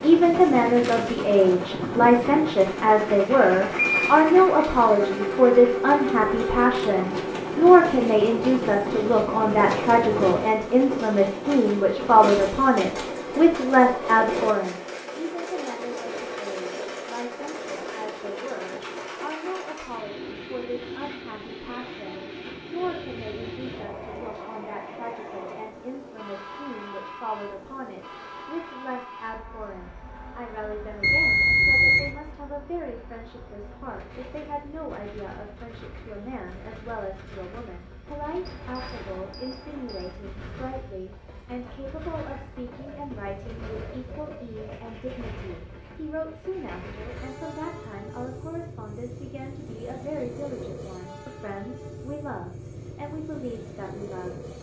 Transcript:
Even the manners of the age, licentious as they were, are no apology for this unhappy passion, nor can they induce us to look on that tragical and infamous scene which followed upon it with less abhorrence. Even the manners of the age, licentious as they were, are no apology for this unhappy passion, nor can they induce us to look on that tragical and infamous scene which followed upon it with less abhorrence. I rallied them again and said that they must have a very friendshipless heart if they had no idea of friendship to a man as well as to a woman. Polite, affable, insinuating, sprightly, and capable of speaking and writing with equal ease and dignity. He wrote soon after, and from that time our correspondence began to be a very diligent one. Friends, we loved, and we believed that we loved.